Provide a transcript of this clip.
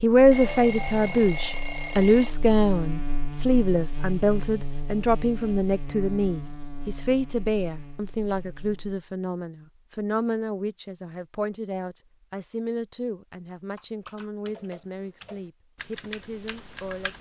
He wears a faded tarbouche, a loose gown, sleeveless, unbelted, and dropping from the neck to the knee. His feet are bare, something like a clue to the phenomena which, as I have pointed out, are similar to and have much in common with mesmeric sleep, hypnotism, or electric